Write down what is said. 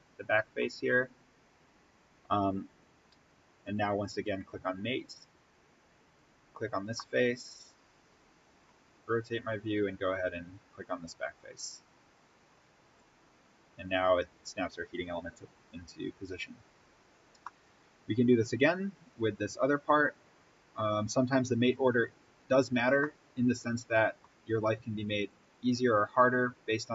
the back face here. And now once again, click on mate, click on this face, rotate my view, and go ahead and click on this back face. And now it snaps our heating element into position. We can do this again with this other part. Sometimes the mate order does matter in the sense that your life can be made easier or harder based on